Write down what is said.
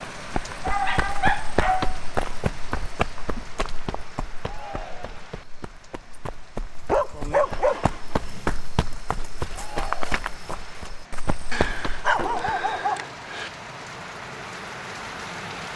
(no speech)